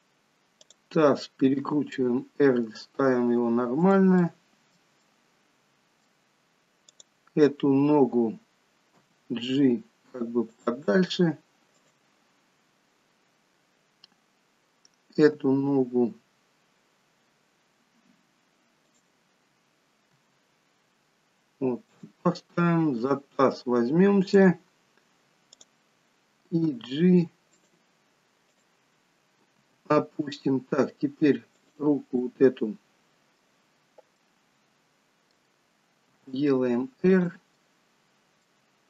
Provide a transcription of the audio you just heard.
Так, перекручиваем R, ставим его нормально. Эту ногу G как бы подальше. Эту ногу вот поставим, за таз возьмемся и G опустим. Так, теперь руку вот эту делаем R.